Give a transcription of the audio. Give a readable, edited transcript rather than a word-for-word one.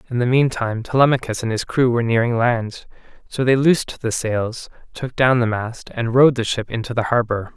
In the meantime, Telemachus and his crew were nearing land, so they loosed the sails, took down the mast, and rowed the ship into the harbor.